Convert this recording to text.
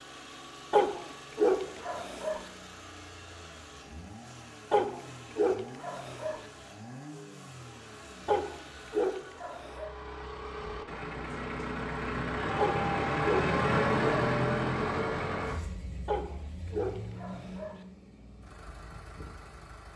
(no speech)